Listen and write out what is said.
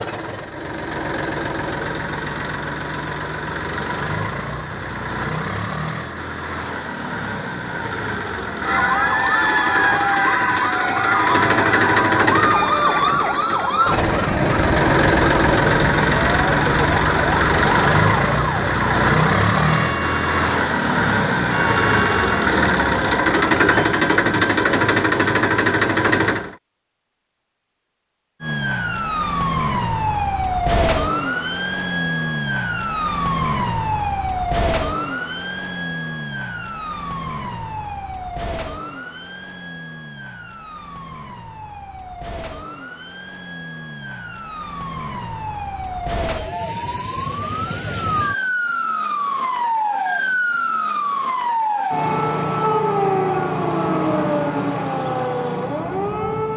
(no speech)